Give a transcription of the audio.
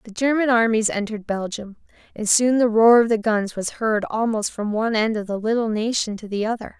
The German armies entered Belgium, and soon the roar of the guns was heard almost from one end of the little nation to the other.